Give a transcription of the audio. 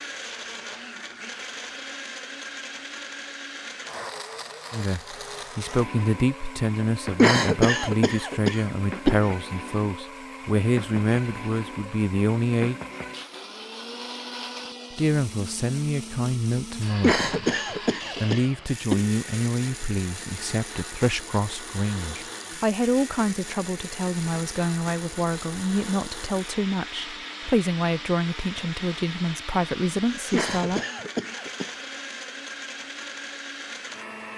He spoke in the deep tenderness of one about to leave his treasure amid perils and foes, where his remembered words would be the only aid. Dear uncle, send me a kind note tomorrow, and leave to join you anywhere you please, except at Thrushcross Grange. I had all kinds of trouble to tell them I was going away with Warrigal, and yet not to tell too much. Pleasing way of drawing attention to a gentleman's private residence, says Starlight.